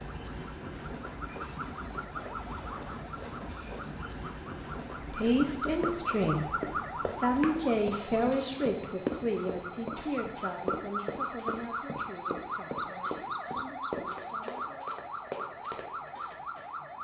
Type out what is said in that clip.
Haste and strain. Sanjay fell shrieked with glee as he peered down from the top of an apple tree that